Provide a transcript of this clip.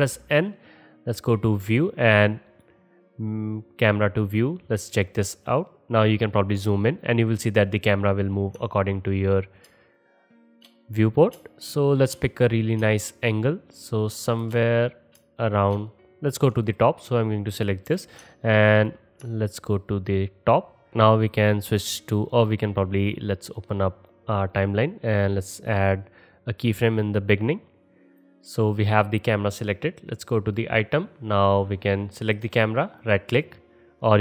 press N. Let's go to view and camera to view. Let's check this out. Now you can probably zoom in and you will see that the camera will move according to your viewport. So let's pick a really nice angle. So somewhere around, let's go to the top. So I'm going to select this and let's go to the top. Now we can switch to, or we can probably, let's open up our timeline and let's add a keyframe in the beginning. So we have the camera selected. Let's go to the item. Now we can select the camera, right click,